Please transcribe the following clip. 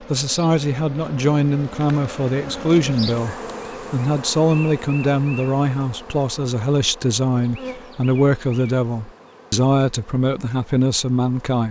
The Society had not joined in the clamour for the Exclusion Bill and had solemnly condemned the Rye House plot as a hellish design and a work of the devil, desire to promote the happiness of mankind.